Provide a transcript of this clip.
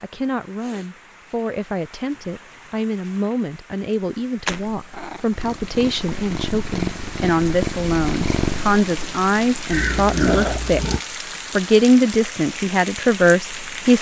I cannot run, for if I attempt it, I am in a moment unable even to walk, from palpitation and choking. And on this alone, Hans's eyes and thoughts were fixed. Forgetting the distance he had to traverse, he